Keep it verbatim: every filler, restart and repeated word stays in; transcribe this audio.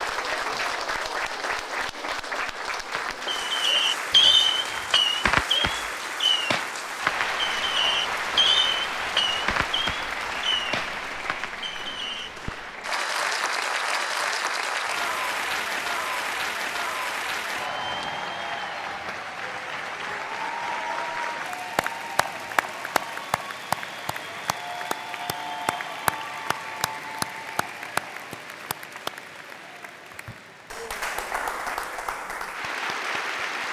(no speech)